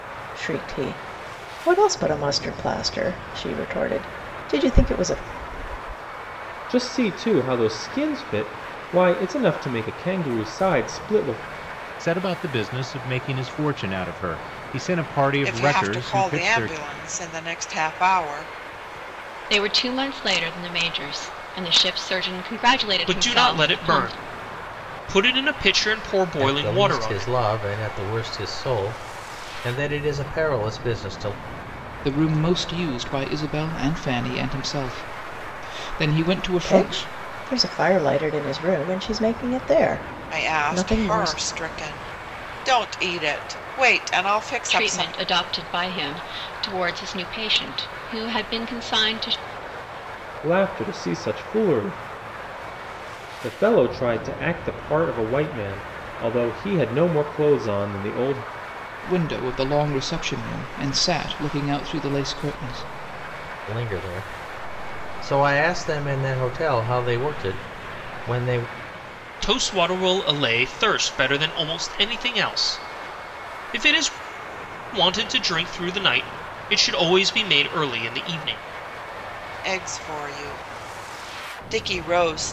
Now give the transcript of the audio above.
shrieked he. "What else but a mustard plaster?" she retorted. "Did you think it was a—" "Just see, too, how those skins fit. Why, it's enough to make a kangaroo's side split with—" Set about the business of making his fortune out of her. He sent a party of wreckers who pitched their... If you have to call the ambulance in the next half hour. They were 2 months later than the Majors, and the ship's surgeon congratulated himself. But do not let it burn. Put it in a pitcher and pour boiling water on it. At the least his love, and at the worst his soul, and that it is a perilous business to... The room most used by Isabel and Fanny and himself. Then he went to a front... There's a fire lighted in his room, and she's making it there. I asked, horror-stricken. "Don't eat it. Wait, and I'll fix up some..." Treatment adopted by him towards his new patient, who had been consigned to... Laughter to see such foolery. The fellow tried to act the part of a white man, although he had no more clothes on than the old window of the long reception room, and sat looking out through the lace curtains. Linger there. So I asked them in that hotel how they worked it when they... Toast water will allay thirst better than almost anything else. If it is wanted to drink through the night, it should always be made early in the evening. Eggs for you. Dickie rose